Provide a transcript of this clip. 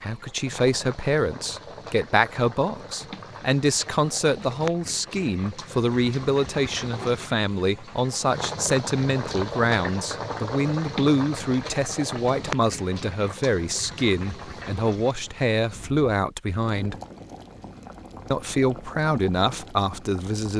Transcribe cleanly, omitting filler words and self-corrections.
How could she face her parents, get back her box, and disconcert the whole scheme for the rehabilitation of her family on such sentimental grounds? The wind blew through Tess's white muslin to her very skin, and her washed hair flew out behind. Not feel proud enough after the visitor's